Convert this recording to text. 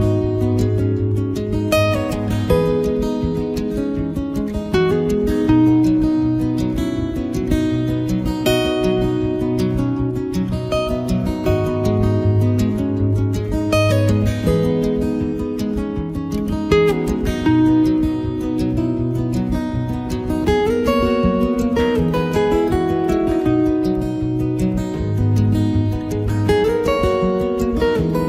(no speech)